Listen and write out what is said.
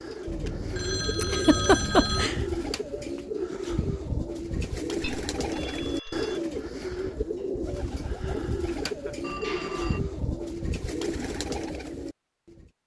(no speech)